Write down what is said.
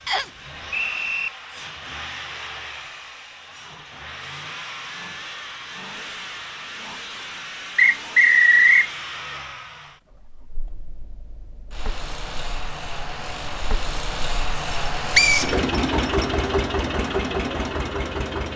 (no speech)